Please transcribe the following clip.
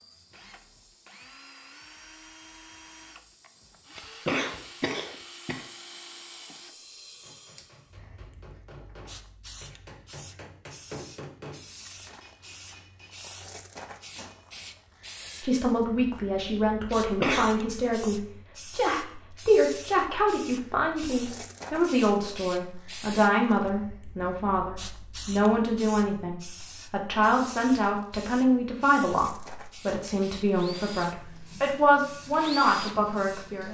She stumbled weakly as she ran toward him, crying hysterically, "Jack, dear Jack, how did you find me?" It was the old story. A dying mother, no father, no one to do anything, a child sent out to cunningly defy the law, but it seemed to be only for bread. It was one notch above her experience.